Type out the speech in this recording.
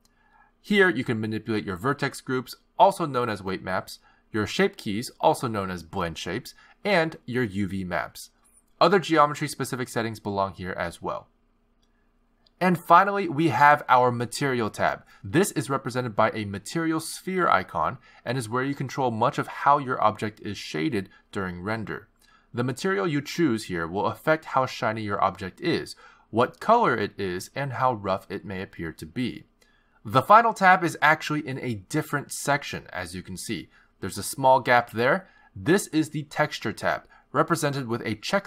Here you can manipulate your vertex groups, also known as weight maps, your shape keys, also known as blend shapes, and your UV maps. Other geometry-specific settings belong here as well. And finally, we have our Material tab. This is represented by a material sphere icon and is where you control much of how your object is shaded during render. The material you choose here will affect how shiny your object is, what color it is, and how rough it may appear to be. The final tab is actually in a different section, as you can see. There's a small gap there. This is the Texture tab, represented with a check